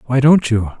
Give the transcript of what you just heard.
Why don't you?